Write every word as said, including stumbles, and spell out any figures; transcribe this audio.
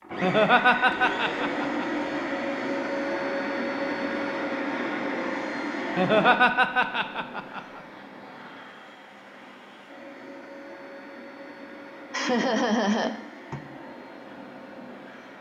(no speech)